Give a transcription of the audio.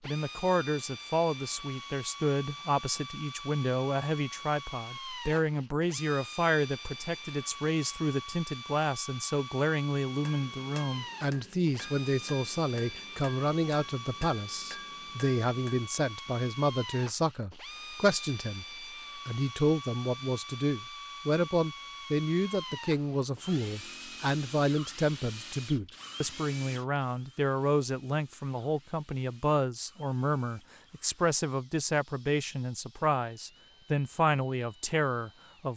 but in the corridors that followed the suite there stood, opposite to each window, a heavy tripod, bearing a brazier of fire that protected its rays through the tinted glass and so glaringly illumined the room. And these, when they saw Saleh come running out of the palace, they having been sent by his mother to his succour, questioned him, and he told them what was to do, whereupon they knew that the king was a fool, and violent-tempered to boot. Whisperingly around, there arose at length from the whole company a buzz or murmur, expressive of disapprobation and surprise, then finally of terror, of